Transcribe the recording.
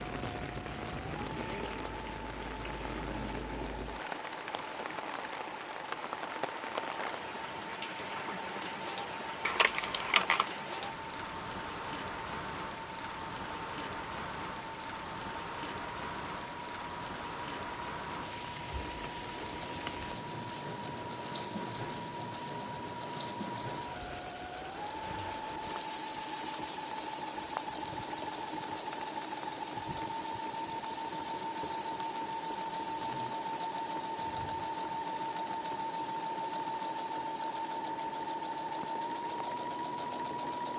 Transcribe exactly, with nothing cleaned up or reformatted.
(no speech)